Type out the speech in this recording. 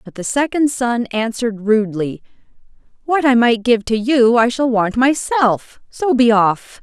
But the second son answered rudely, "What I might give to you I shall want myself, so be off."